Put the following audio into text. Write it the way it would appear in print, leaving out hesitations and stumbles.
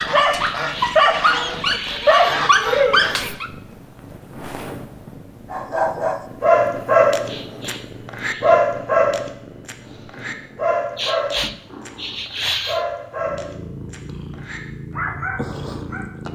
(no speech)